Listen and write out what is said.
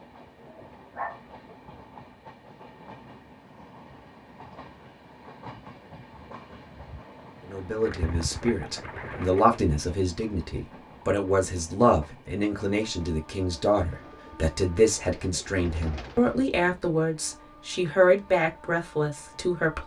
The nobility of his spirit and the loftiness of his dignity, but it was his love and inclination to the king's daughter that to this had constrained him. Shortly afterwards, she hurried back breathless to her